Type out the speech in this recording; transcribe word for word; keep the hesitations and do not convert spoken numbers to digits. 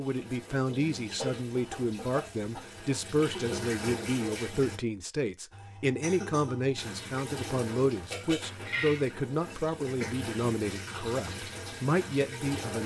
would it be found easy suddenly to embark them, dispersed as they would be over thirteen states, in any combinations founded upon motives which, though they could not properly be denominated corrupt, might yet be of a